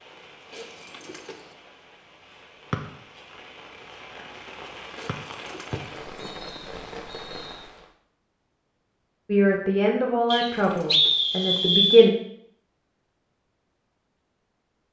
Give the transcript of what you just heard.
We are at the end of all our troubles, and at the beginning.